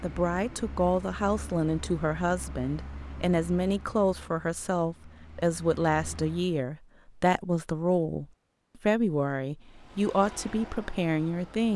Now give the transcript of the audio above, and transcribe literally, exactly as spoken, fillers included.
The bride took all the house linen to her husband, and as many clothes for herself as would last a year. That was the rule. February, you ought to be preparing your things.